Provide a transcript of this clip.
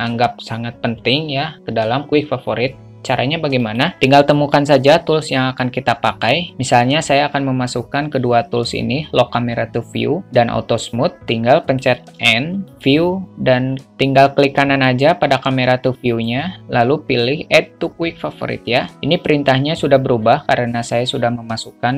anggap sangat penting ya ke dalam Quick Favorite. Caranya bagaimana? Tinggal temukan saja tools yang akan kita pakai. Misalnya saya akan memasukkan kedua tools ini, Lock Camera to View dan Auto Smooth. Tinggal pencet N, View, dan tinggal klik kanan aja pada kamera to view-nya, lalu pilih Add to Quick Favorite ya. Ini perintahnya sudah berubah karena saya sudah memasukkan